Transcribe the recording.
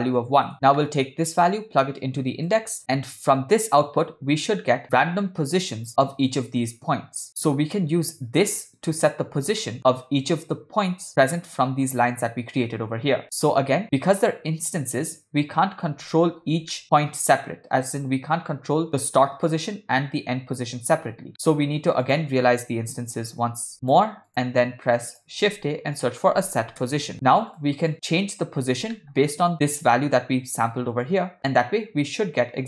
value of 1. Now we'll take this value, plug it into the index, and from this output, we should get random positions of each of these points. So we can use this to set the position of each of the points present from these lines that we created over here. So again, because they're instances, we can't control each point separate, as in we can't control the start position and the end position separately. So we need to again realize the instances once more and then press Shift A and search for a set position. Now we can change the position based on this value that we've sampled over here, and that way we should get